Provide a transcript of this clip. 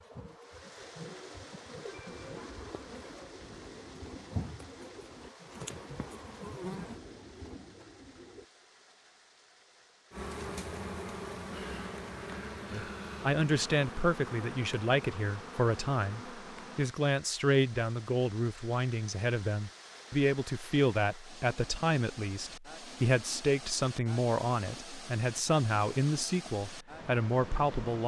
I understand perfectly that you should like it here, for a time. His glance strayed down the gold-roofed windings ahead of them, to be able to feel that, at the time at least, he had staked something more on it, and had somehow, in the sequel, had a more palpable